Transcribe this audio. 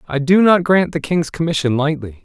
I do not grant the king's commission lightly.